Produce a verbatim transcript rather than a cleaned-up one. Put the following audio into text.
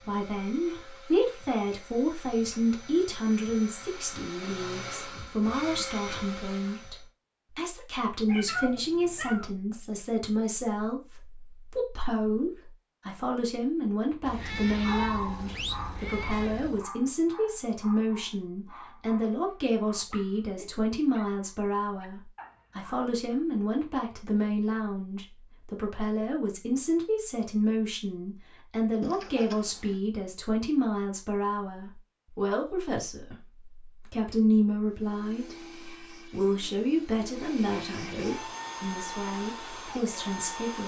By then, we had fared four thousand eight hundred and sixty leagues from our starting point. As the captain was finishing his sentence, I said to myself, "The Pole?" I followed him and went back to the main lounge. The propeller was instantly set in motion, and the log gave our speed as twenty miles per hour. I followed him and went back to the main lounge. The propeller was instantly set in motion, and the log gave our speed as twenty miles per hour. "Well, Professor," Captain Nemo replied, "we'll show you better than that, I hope." In this way, he was transfigured.